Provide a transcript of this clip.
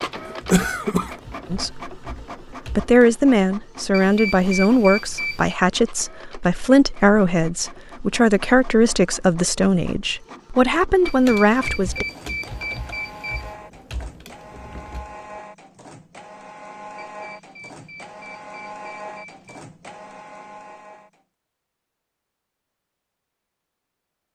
But there is the man, surrounded by his own works, by hatchets, by flint arrowheads, which are the characteristics of the Stone Age. What happened when the raft was...